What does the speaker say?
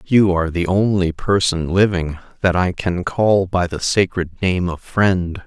You are the only person living that I can call by the sacred name of friend.